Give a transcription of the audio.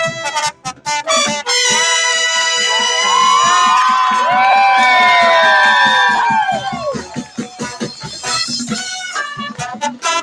(no speech)